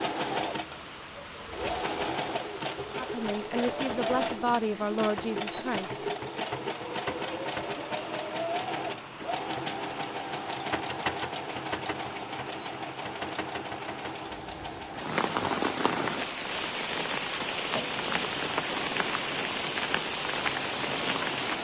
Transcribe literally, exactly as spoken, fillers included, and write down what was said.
Sacrament and receive the blessed body of our Lord Jesus Christ.